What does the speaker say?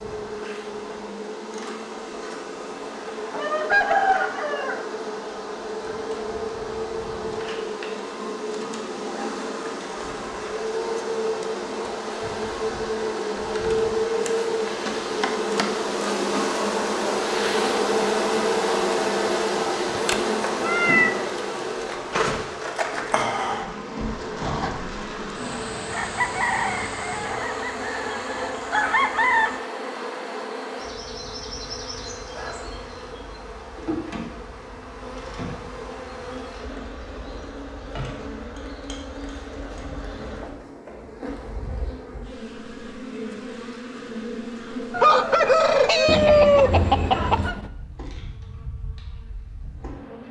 (no speech)